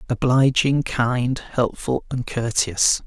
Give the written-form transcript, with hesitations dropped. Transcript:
obliging, kind, helpful and courteous.